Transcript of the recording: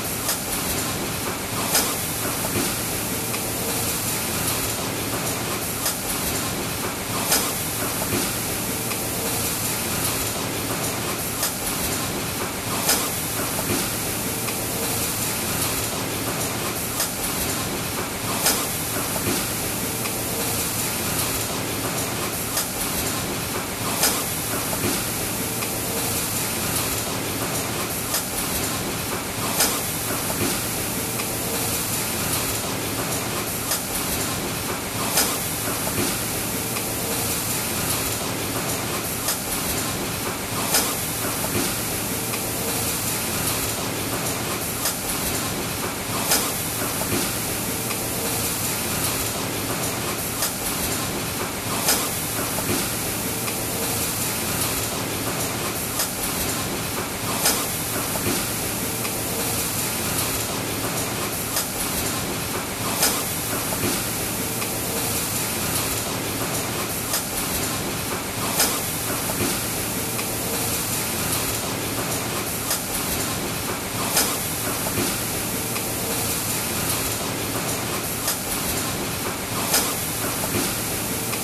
(no speech)